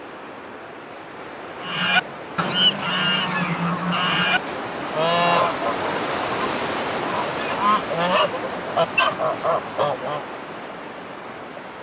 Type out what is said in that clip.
(no speech)